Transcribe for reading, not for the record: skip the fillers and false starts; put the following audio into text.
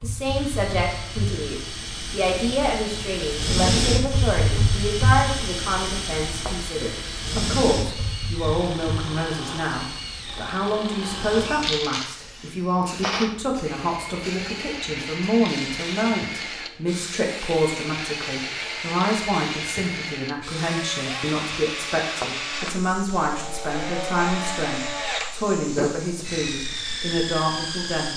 The same subject continued. The idea of restraining the legislative authority with regard to the common defence considered. Of course, you are all milk and roses now, but how long do you suppose that will last, if you are to be cooped up in a hot, stuffy little kitchen from morning till night? Miss Tripp paused dramatically, her eyes wide with sympathy and apprehension, not to be expected that a man's wife should spend her time and strength toiling over his food in a dark little den